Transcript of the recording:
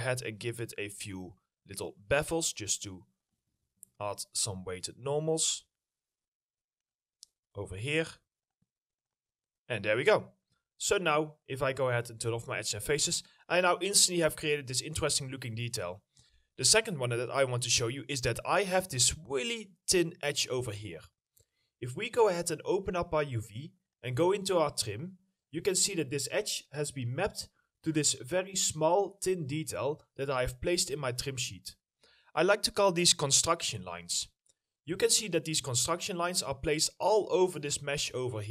ahead and give it a few little bevels just to add some weighted normals over here. And there we go. So now, if I go ahead and turn off my edges and faces, I now instantly have created this interesting looking detail. The second one that I want to show you is that I have this really thin edge over here. If we go ahead and open up our UV and go into our trim, you can see that this edge has been mapped to this very small thin detail that I have placed in my trim sheet. I like to call these construction lines. You can see that these construction lines are placed all over this mesh over here.